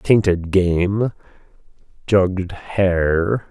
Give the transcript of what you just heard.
tainted game, jugged hare,